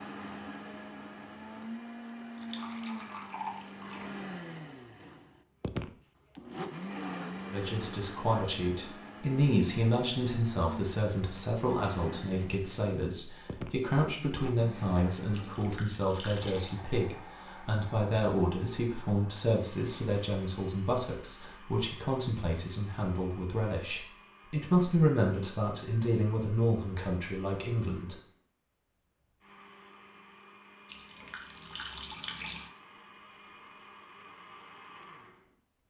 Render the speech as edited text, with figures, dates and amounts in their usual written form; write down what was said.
Register's quietude. In these, he imagined himself the servant of several adult naked sailors. He crouched between their thighs and called himself their dirty pig, and by their orders he performed services for their genitals and buttocks, which he contemplated and handled with relish. It must be remembered that, in dealing with a northern country like England,